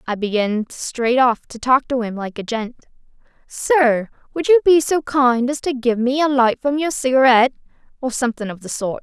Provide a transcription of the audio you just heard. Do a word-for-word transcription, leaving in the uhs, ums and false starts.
I began straight off to talk to him like a gent. "Sir, would you be so kind as to give me a light from your cigarette?" or something of the sort.